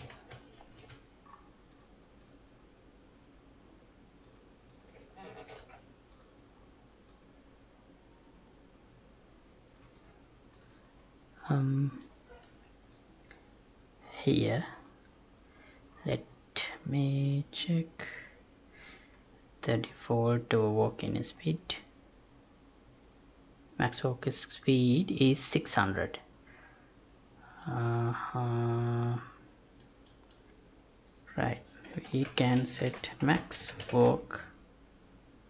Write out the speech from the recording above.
Here let me check the default walk-in speed. Max walk speed is 600. Right, we can set max walk